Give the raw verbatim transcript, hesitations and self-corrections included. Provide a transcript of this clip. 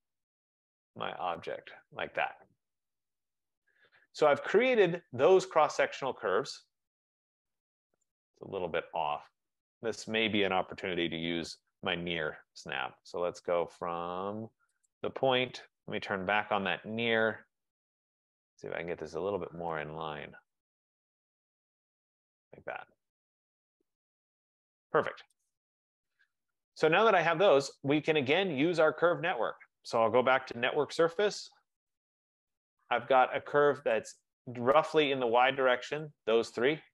my object like that. So I've created those cross-sectional curves. It's a little bit off. This may be an opportunity to use my near snap. So let's go from the point. Let me turn back on that near. See if I can get this a little bit more in line. Like that. Perfect. So now that I have those, we can again use our curve network. So I'll go back to network surface. I've got a curve that's roughly in the y direction, those three.